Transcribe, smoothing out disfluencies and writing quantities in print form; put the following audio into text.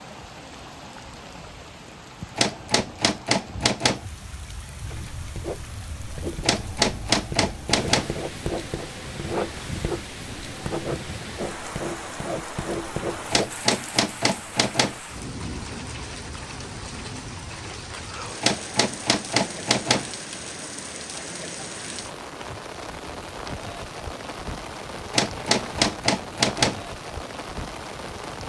(no speech)